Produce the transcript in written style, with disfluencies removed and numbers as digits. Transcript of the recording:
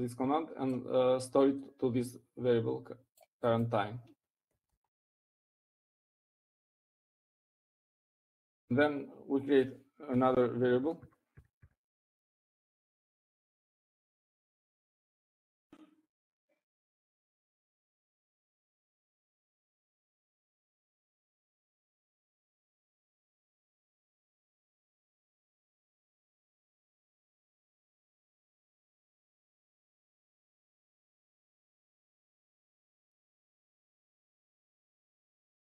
this command and store it to this variable current time. Then we create another variable.